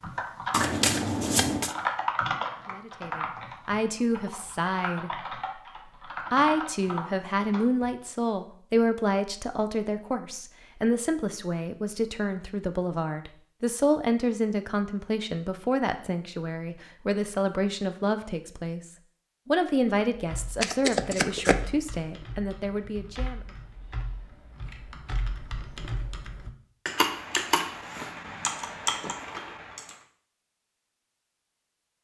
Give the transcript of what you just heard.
Meditating. I too have sighed. I too have had a moonlight soul. They were obliged to alter their course, and the simplest way was to turn through the boulevard. The soul enters into contemplation before that sanctuary where the celebration of love takes place. One of the invited guests observed that it was Shrove Tuesday and that there would be a jam.